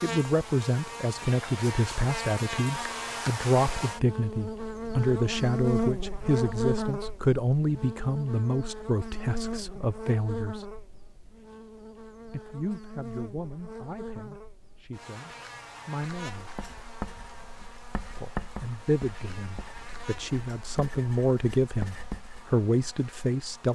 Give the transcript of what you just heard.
It would represent, as connected with his past attitude, a drop of dignity, under the shadow of which his existence could only become the most grotesque of failures. "If you have your woman, I've him," she said. "My man." And vivid to him that she had something more to give him. Her wasted face